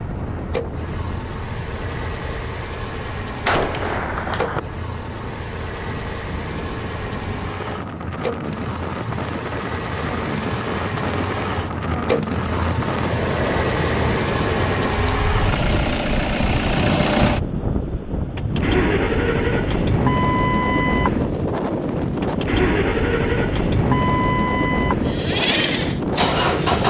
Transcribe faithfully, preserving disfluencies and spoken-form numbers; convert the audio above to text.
(no speech)